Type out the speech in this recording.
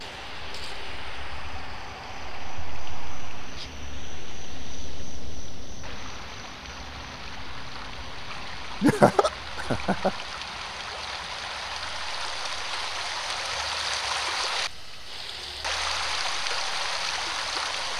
(no speech)